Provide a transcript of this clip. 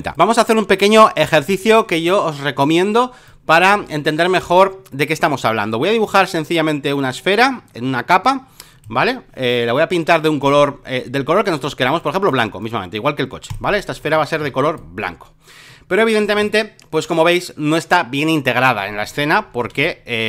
Vamos a hacer un pequeño ejercicio que yo os recomiendo para entender mejor de qué estamos hablando. Voy a dibujar sencillamente una esfera en una capa, ¿vale? La voy a pintar de un color, del color que nosotros queramos, por ejemplo blanco, mismamente, igual que el coche, ¿vale? Esta esfera va a ser de color blanco. Pero evidentemente, pues como veis, no está bien integrada en la escena porque